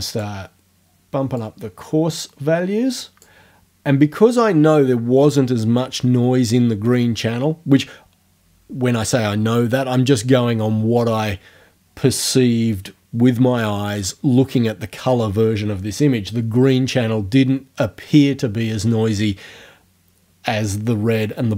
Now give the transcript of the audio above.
Start bumping up the coarse values. And because I know there wasn't as much noise in the green channel, which when I say I know that, I'm just going on what I perceived with my eyes looking at the color version of this image. The green channel didn't appear to be as noisy as the red and the